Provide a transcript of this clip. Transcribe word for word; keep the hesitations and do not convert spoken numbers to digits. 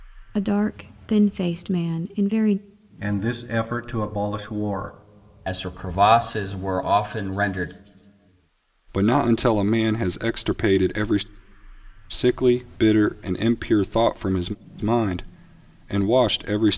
A dark, thin-faced man in very... and this effort to abolish war. As their crevasses were often rendered. But not until a man has extirpated every sickly, bitter, and impure thought from his mind, and washed every